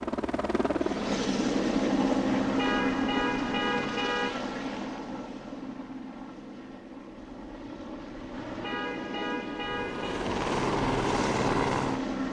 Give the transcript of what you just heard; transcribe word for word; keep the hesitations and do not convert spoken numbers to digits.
(no speech)